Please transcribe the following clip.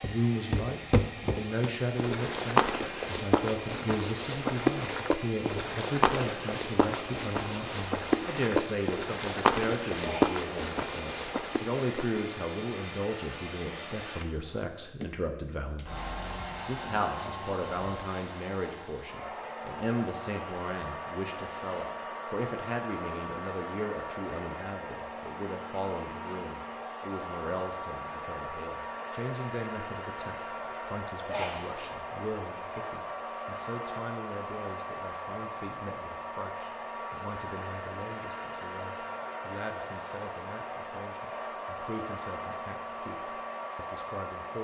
Who was right? In no shadowy mixture, as I felt an irresistible desire to peer into every place not directly under my eyes. I dare say it is something disparaging in the dear woman's sense. It only proves how little indulgence you may expect from your sex, interrupted Valentine. This house is part of Valentine's marriage portion, and M. de Saint Méran wished to sell it, for if it had remained another year or two uninhabited, it would have fallen to ruin. It was Morrel's turn to turn pale. Changing their method of attack, the fighters began rushing, whirling, kicking, and so timing their blows that my hind feet met with a crash that might have been heard a long distance away. The lad was himself a natural pointsman, and proved himself an apt dupe, as described in